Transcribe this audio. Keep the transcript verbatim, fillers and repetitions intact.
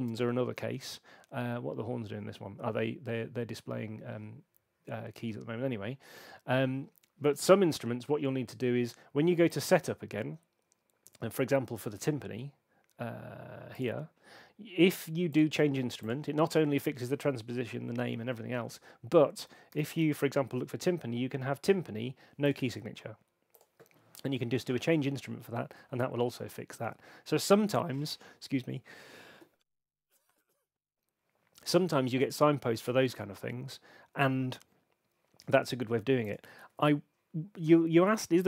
Horns are another case. Uh, what are the horns doing in this one? Are they they're they're displaying um, uh, keys at the moment anyway? Um, but some instruments, what you'll need to do is when you go to setup again, and for example for the timpani uh, here, if you do change instrument, it not only fixes the transposition, the name, and everything else, but if you, for example, look for timpani, you can have timpani no key signature. And you can just do a change instrument for that, and that will also fix that. So sometimes, excuse me, sometimes you get signposts for those kind of things, and that's a good way of doing it. I, you, you asked, is